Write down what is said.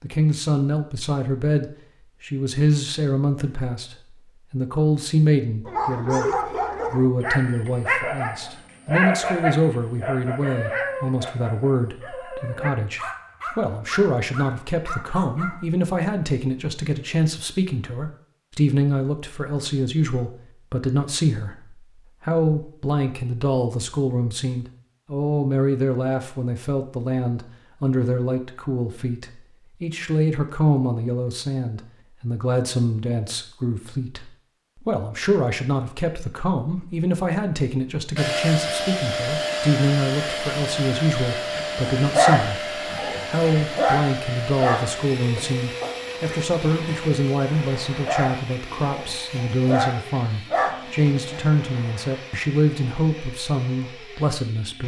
The king's son knelt beside her bed. She was his ere a month had passed, and the cold sea maiden he had wed grew a tender wife at last. The moment school was over, we hurried away, almost without a word, to the cottage. Well, I'm sure I should not have kept the comb, even if I had taken it just to get a chance of speaking to her. This evening I looked for Elsie as usual, but did not see her. How blank and dull the schoolroom seemed. Oh, merry their laugh when they felt the land under their light, cool feet. Each laid her comb on the yellow sand, and the gladsome dance grew fleet. Well, I'm sure I should not have kept the comb, even if I had taken it just to get a chance of speaking to her. This evening I looked for Elsie as usual, but did not see her. How blank and dull the schoolroom seemed. After supper, which was enlivened by simple chat about the crops and the doings of the farm, James turned to me and said she lived in hope of some blessedness